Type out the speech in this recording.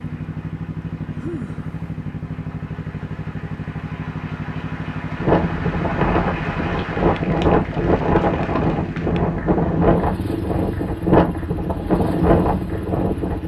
(no speech)